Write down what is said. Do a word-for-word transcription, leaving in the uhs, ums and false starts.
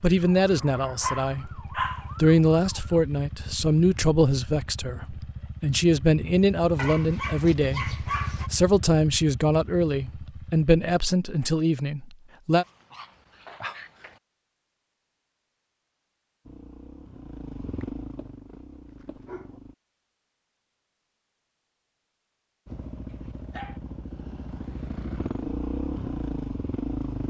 But even that is not all, said I. During the last fortnight some new trouble has vexed her, and she has been in and out of London every day. Several times she has gone out early, and been absent until evening. La-